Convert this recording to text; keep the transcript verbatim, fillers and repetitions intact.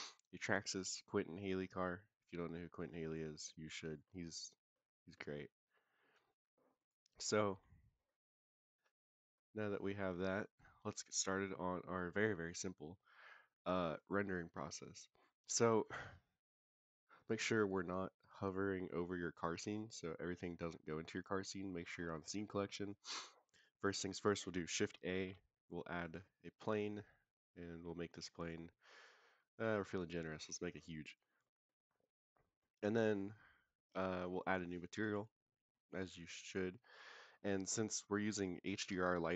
Eutraxis, Quentin Haley car. If you don't know who Quentin Haley is, you should. He's he's great. So now that we have that, let's get started on our very, very simple uh, rendering process. So make sure we're not hovering over your car scene, so everything doesn't go into your car scene. Make sure you're on scene collection. First things first, we'll do Shift A. We'll add a plane, and we'll make this plane, uh, we're feeling generous, let's make it huge. And then uh, we'll add a new material, as you should. And since we're using H D R light